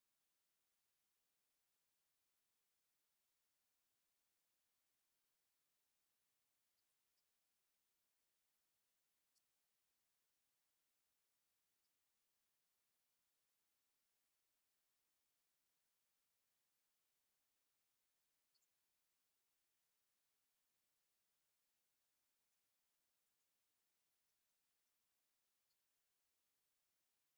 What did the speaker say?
(no speech)